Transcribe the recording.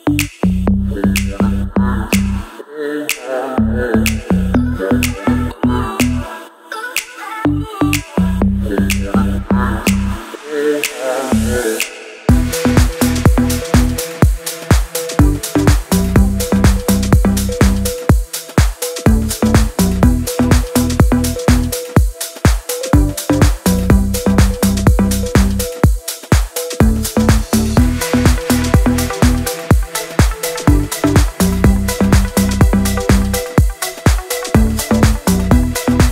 (no speech)